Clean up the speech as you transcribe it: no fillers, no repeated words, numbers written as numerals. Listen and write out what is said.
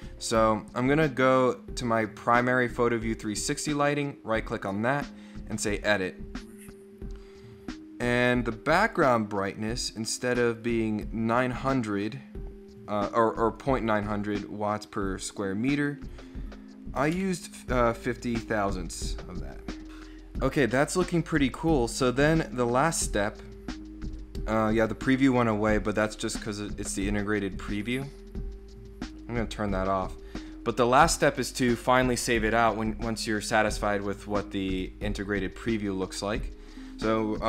So I'm gonna go to my primary PhotoView 360 lighting, right click on that and say edit. And the background brightness, instead of being 900 or 0.900 watts per square meter, I used 50 thousandths of that. Okay, that's looking pretty cool. So then the last step, yeah, the preview went away, but that's just because it's the integrated preview. I'm gonna turn that off. But the last step is to finally save it out once you're satisfied with what the integrated preview looks like. So